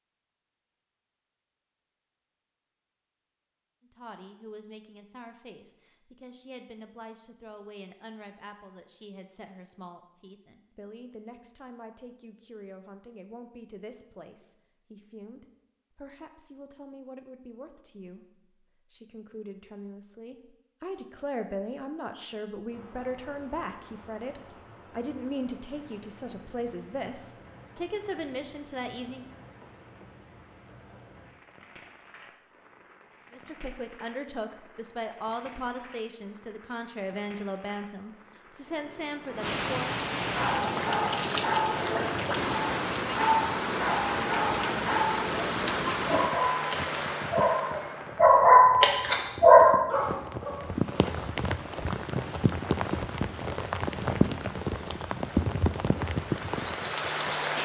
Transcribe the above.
Totty, who was making a sour face because she had been obliged to throw away an unripe apple that she had set her small teeth in. "Billy, the next time I take you curio hunting it won't be to this place," he fumed. "Perhaps you will tell me what it would be worth to you," she concluded tremulously. "I declare, Billy, I'm not sure but we'd better turn back," he fretted. "I didn't mean to take you to such a place as this." Tickets of admission to that evening's... Mr. Pickwick undertook, despite all the protestations to the contrary of Angelo Bantam, to send Sam for them